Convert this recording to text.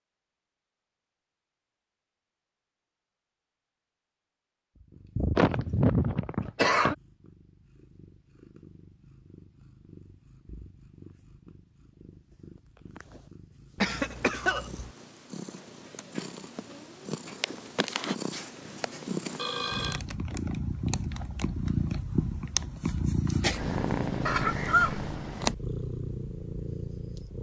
(no speech)